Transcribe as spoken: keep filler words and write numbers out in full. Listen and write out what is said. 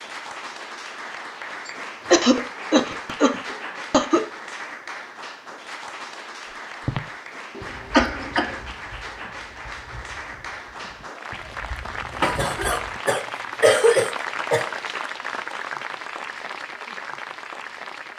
(no speech)